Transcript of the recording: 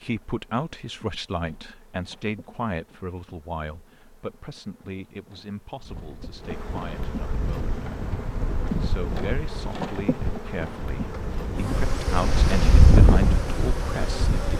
He put out his rushlight and stayed quiet for a little while, but presently it was impossible to stay quiet another moment. So very softly and carefully he crept out and hid behind a tall press that